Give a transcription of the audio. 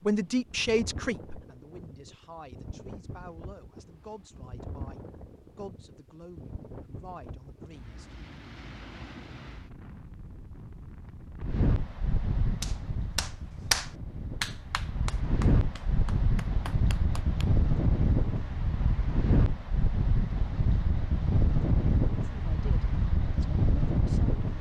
When the deep shades creep and the wind is high, the trees bow low as the gods ride by, gods of the gloaming who ride on the breeze.